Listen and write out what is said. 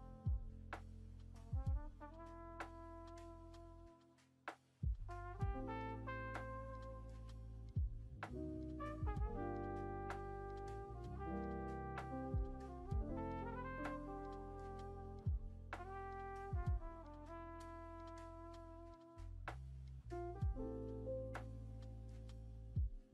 (no speech)